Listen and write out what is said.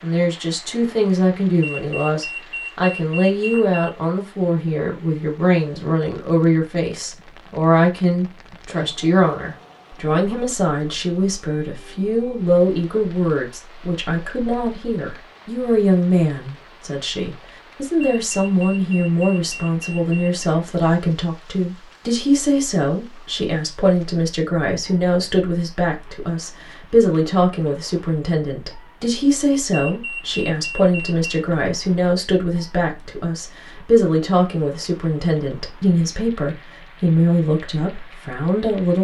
And there's just two things I can do, Moneylaws. I can lay you out on the floor here with your brains running over your face, or I can trust to your honor." Drawing him aside, she whispered a few low, eager words which I could not hear. "You are a young man," said she. "Isn't there someone here more responsible than yourself that I can talk to?" "Did he say so?" she asked, pointing to Mr. Gryce, who now stood with his back to us, busily talking with the superintendent. "Did he say so?" she asked, pointing to Mr. Gryce, who now stood with his back to us, busily talking with the superintendent. Reading his paper, he merely looked up, frowned a little,